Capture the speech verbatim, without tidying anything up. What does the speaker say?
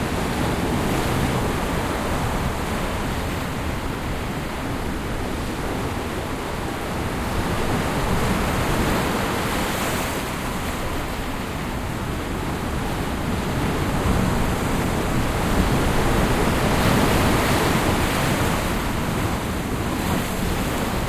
(no speech)